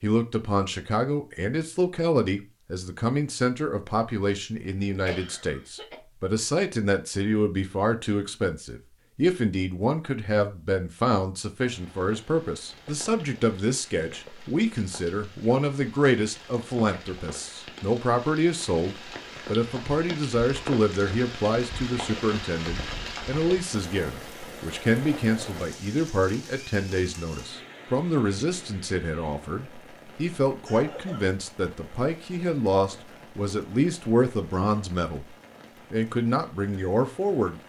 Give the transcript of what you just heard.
He looked upon Chicago and its locality as the coming center of population in the United States. But a site in that city would be far too expensive, if indeed one could have been found sufficient for his purpose. The subject of this sketch we consider one of the greatest of philanthropists. No property is sold, but if a party desires to live there, he applies to the superintendent and a lease is given, which can be canceled by either party at 10 days' notice. From the resistance it had offered, he felt quite convinced that the pike he had lost was at least worth a bronze medal, and could not bring the oar forward